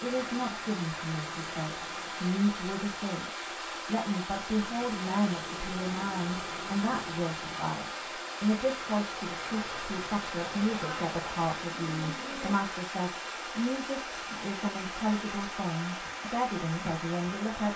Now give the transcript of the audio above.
It is not fitting for me to say, these were the things. Let me but behold men of superior minds, and that will suffice. In a discourse to the priest prefecture of music at the court review, the master said, music is an intelligible thing. It's evident that when you look at